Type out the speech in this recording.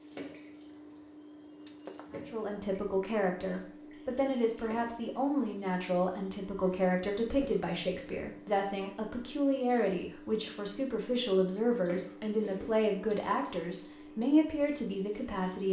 Natural and typical character. But then it is perhaps the only natural and typical character depicted by Shakespeare, possessing a peculiarity which for superficial observers, and in the play of good actors, may appear to be the capacity